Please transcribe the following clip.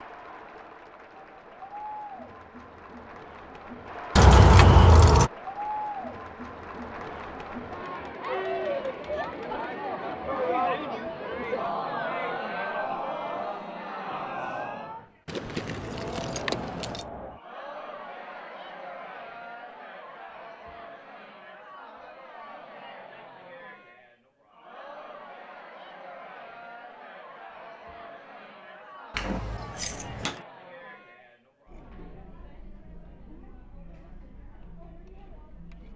(no speech)